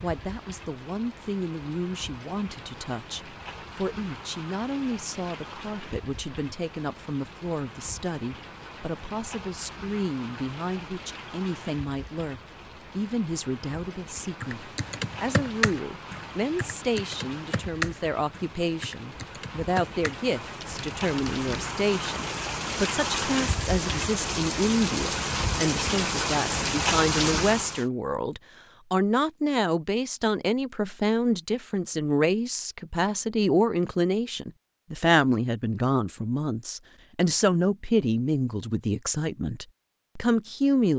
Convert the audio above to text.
Why, that was the one thing in the room she wanted to touch. For in it she not only saw the carpet which had been taken up from the floor of the study, but a possible screen behind which anything might lurk, even his redoubtable secret. As a rule, men's station determines their occupation, without their gifts determining their station. But such castes as exist in India, and the social classes we find in the Western world, are not now based on any profound difference in race, capacity, or inclination. The family had been gone for months, and so no pity mingled with the excitement. Come cumuli